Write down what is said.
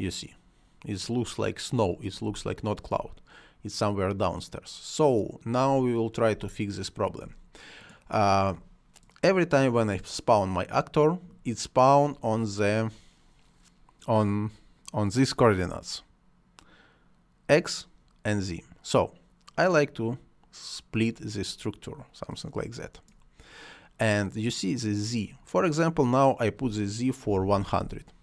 You see, it looks like snow, it looks like not cloud. It's somewhere downstairs. So now we will try to fix this problem. Every time when I spawn my actor, it spawns on these coordinates, X and Z. So I like to split this structure, something like that. And you see the Z. For example, now I put the Z for 100.